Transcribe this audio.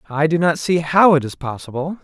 I do not see how it is possible.